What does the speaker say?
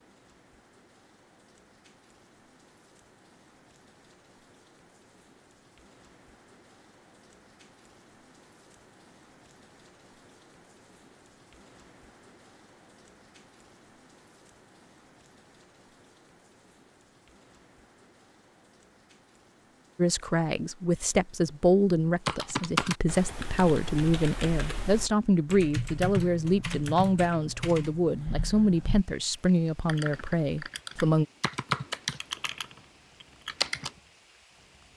Crags, with steps as bold and reckless as if he possessed the power to move in air. Without stopping to breathe, the Delawares leaped in long bounds toward the wood, like so many panthers springing upon their prey.